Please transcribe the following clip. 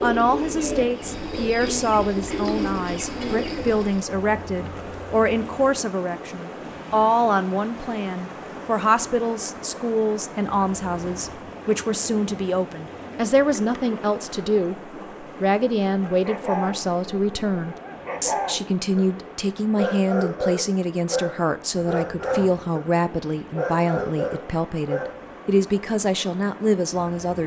On all his estates Pierre saw with his own eyes brick buildings erected or in course of erection, all on one plan, for hospitals, schools, and almshouses, which were soon to be opened. As there was nothing else to do, Raggedy Ann waited for Marcella to return. She continued, taking my hand and placing it against her heart so that I could feel how rapidly and violently it palpitated. "It is because I shall not live as long as others